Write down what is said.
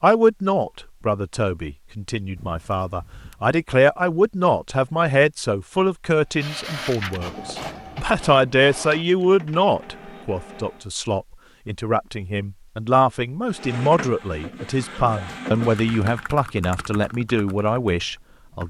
"I would not, brother Toby," continued my father. "I declare I would not have my head so full of curtains and hornworks." "That I dare say you would not," quoth Dr. Slop, interrupting him, and laughing most immoderately at his pun. "And whether you have pluck enough to let me do what I wish, I'll